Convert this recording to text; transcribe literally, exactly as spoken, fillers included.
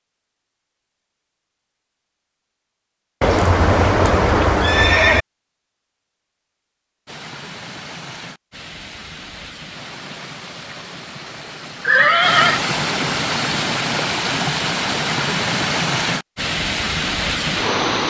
(no speech)